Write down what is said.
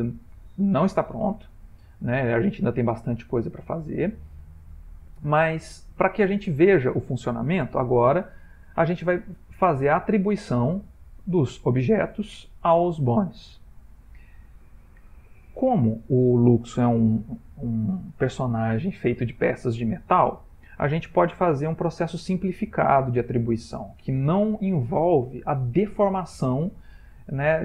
não está pronto, né? A gente ainda tem bastante coisa para fazer, mas para que a gente veja o funcionamento, agora a gente vai fazer a atribuição dos objetos aos bones. Como o Luxo é um personagem feito de peças de metal, a gente pode fazer um processo simplificado de atribuição, que não envolve a deformação, né,